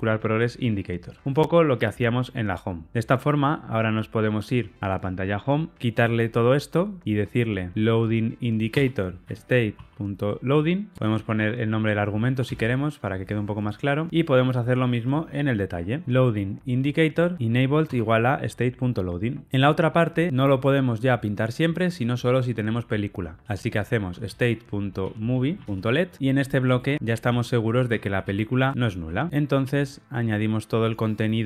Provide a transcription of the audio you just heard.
Current Progress Indicator. Un poco lo que hacíamos en la Home. De esta forma, ahora nos podemos ir a la pantalla Home, quitarle todo esto y decirle Loading Indicator State.Loading. Podemos poner el nombre del argumento si queremos para que quede un poco más claro y podemos hacer lo mismo en el detalle. Loading Indicator Enabled igual a State.Loading. En la otra parte no lo podemos ya pintar siempre, sino solo si tenemos película. Así que hacemos State.Movie.Let y en este bloque ya estamos seguros de que la película no es nula. Entonces añadimos todo el contenido